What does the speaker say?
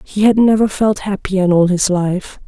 He had never felt happy in all his life.